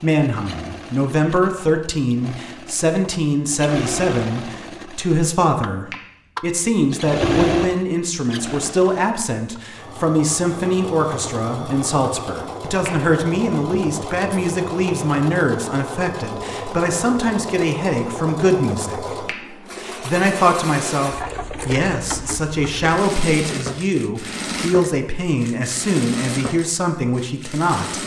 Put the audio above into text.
Mannheim, November 13, 1777, to his father. It seems that woodwind instruments were still absent from the symphony orchestra in Salzburg. It doesn't hurt me in the least. Bad music leaves my nerves unaffected, but I sometimes get a headache from good music. Then I thought to myself, yes, such a shallow pate as you feels a pain as soon as he hears something which he cannot